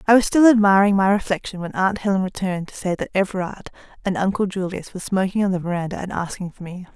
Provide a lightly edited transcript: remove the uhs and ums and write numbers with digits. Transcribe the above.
I was still admiring my reflection when Aunt Helen returned to say that Everard and Uncle Julius were smoking on the veranda and asking for me.